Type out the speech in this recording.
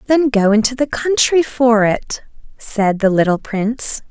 "Then go into the country for it," said the little prince.